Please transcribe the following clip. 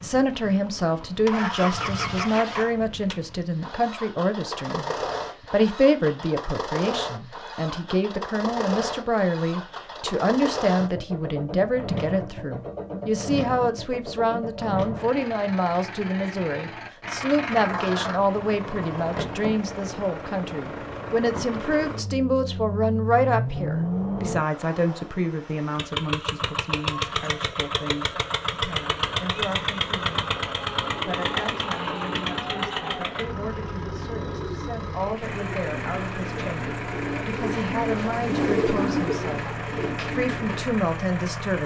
The senator himself, to do him justice, was not very much interested in the country or the stream, but he favored the appropriation, and he gave the colonel and Mr. Brierly to understand that he would endeavor to get it through. You see how it sweeps round the town, 49 miles to the Missouri. Sloop navigation all the way pretty much drains this whole country. When it's improved, steamboats will run right up here. Besides, I don't approve of the amount of money she's putting into perishable things. But at that time, we had to order to the servants to send all that was there out of his chamber, because he had a mind to repose himself, free from tumult and disturbance.